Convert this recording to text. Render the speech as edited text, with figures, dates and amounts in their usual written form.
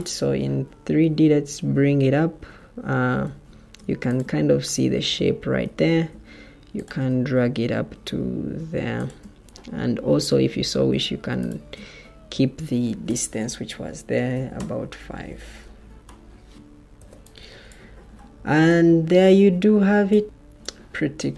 So in 3D, let's bring it up. You can kind of see the shape right there. You can drag it up to there, and also if you so wish, you can keep the distance which was there, about 5. And there you do have it. Pretty